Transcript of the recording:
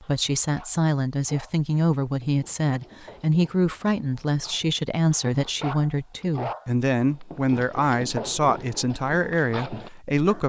But she sat silent, as if thinking over what he had said, and he grew frightened lest she should answer that she wondered too. And then, when their eyes had sought its entire area, a look